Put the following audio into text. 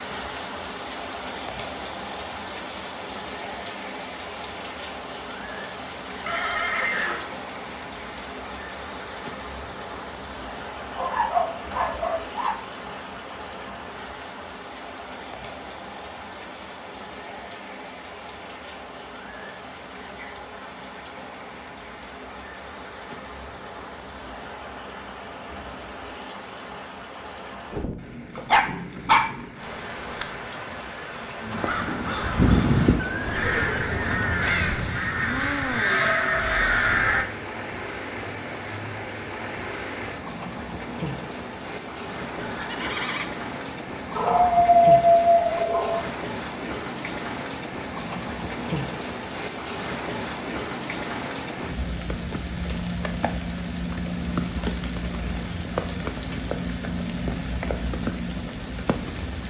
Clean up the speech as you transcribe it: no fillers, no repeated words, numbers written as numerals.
(no speech)